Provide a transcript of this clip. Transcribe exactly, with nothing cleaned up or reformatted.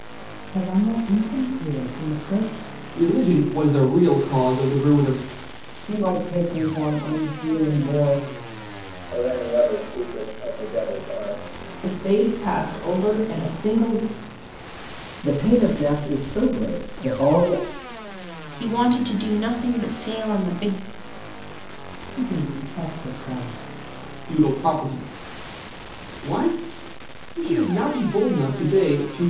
Religion was the real cause of the ruin of... He might take him on unfeeling war. Or any other secret of the devil's art. His days passed over in a single... The pain of death is so great that all... He wanted to do nothing but sail on the big... Feudal property. Why? He should not be bold enough today to